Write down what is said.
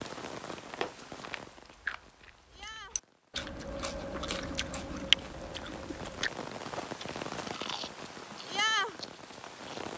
(no speech)